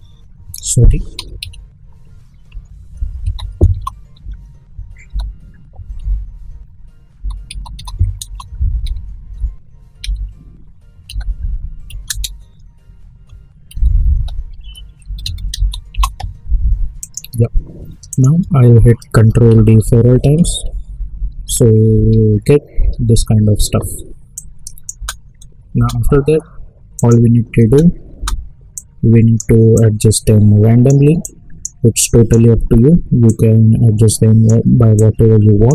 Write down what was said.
sorting. Yep. Now I'll hit Ctrl D several times, so get this kind of stuff. Now after that, all we need to do, we need to adjust them randomly. It's totally up to you. You can adjust them by whatever you want.